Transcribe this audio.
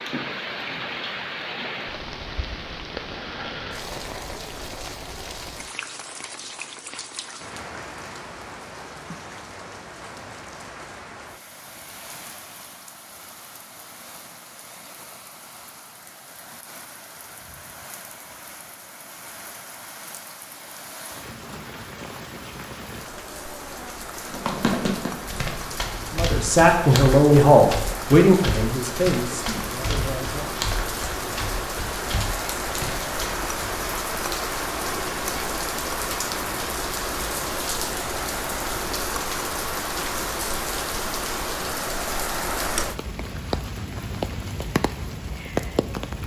Sat in her lonely hall, waiting for him, his face.